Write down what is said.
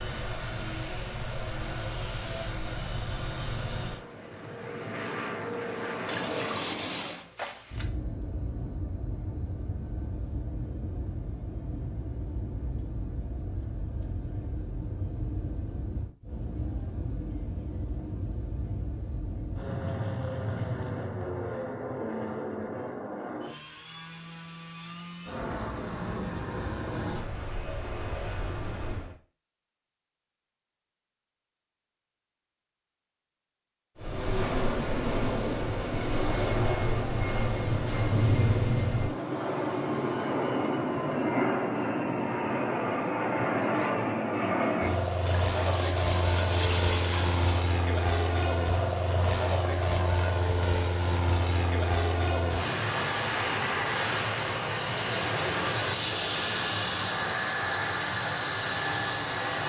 (no speech)